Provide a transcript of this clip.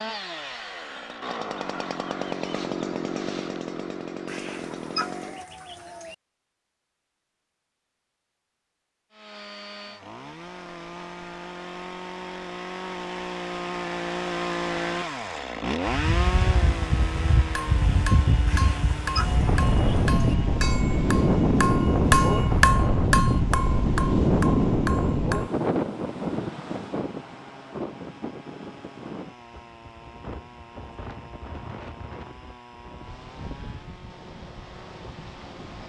(no speech)